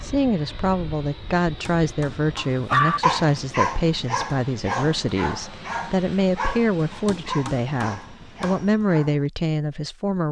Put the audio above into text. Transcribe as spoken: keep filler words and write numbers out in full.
Seeing it is probable that God tries their virtue and exercises their patience by these adversities, that it may appear what fortitude they have, and what memory they retain of his former